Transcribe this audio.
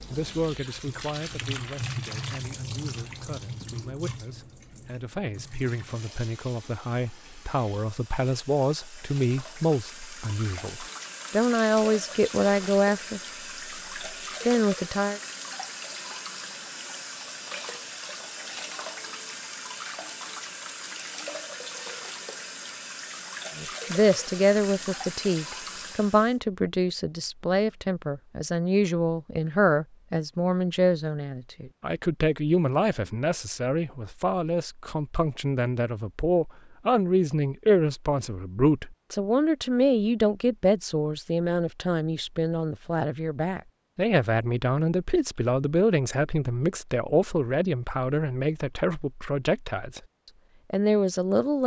This world can just require that we investigate any unusual occurrence we may witness, and a face peering from the pinnacle of the high tower of the palace was, to me, most unusual. Don't I always get what I go after? Then with the tire. This, together with her fatigue, combined to produce a display of temper as unusual in her as Mormon Joe's own attitude. I could take a human life if necessary, with far less compunction than that of a poor, unreasoning, irresponsible brute. It's a wonder to me you don't get bed sores the amount of time you spend on the flat of your back. They have had me down in the pits below the buildings, helping them mix their awful radium powder and make their terrible projectiles. And there was a little